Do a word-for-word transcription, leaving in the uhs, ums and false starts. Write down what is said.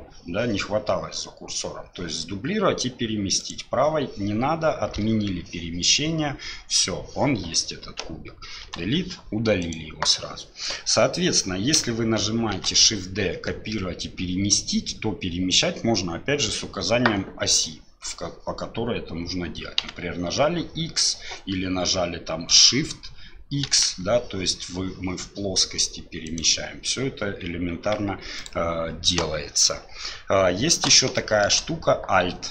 Да, не хватало с курсором. То есть сдублировать и переместить. Правой не надо, отменили перемещение. Все, он есть, этот кубик. Delete, удалили его сразу. Соответственно, если вы нажимаете Shift-D, копировать и переместить, то перемещать можно опять же с указанием оси, по которой это нужно делать. Например, нажали X или нажали там Shift X, да, то есть вы, мы в плоскости перемещаем. Все это элементарно э, делается. Э, есть еще такая штука Alt.